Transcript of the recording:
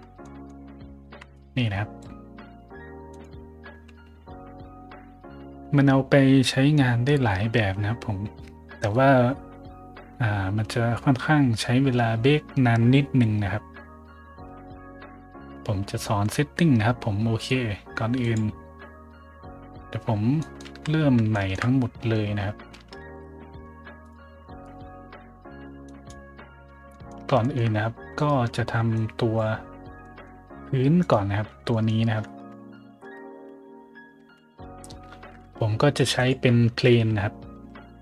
นี่นะครับมันเอาไปใช้งานได้หลายแบบนะครับผมแต่ว่ามันจะค่อนข้างใช้เวลาเบรกนานนิดนึงนะครับผมจะสอนเซตติ้งนะครับผมโอเคก่อนอื่นเดี๋ยวผมเริ่มใหม่ทั้งหมดเลยนะครับก่อนอื่นนะครับก็จะทำตัวพื้นก่อนนะครับตัวนี้นะครับผมก็จะใช้เป็นเพลนนะครับ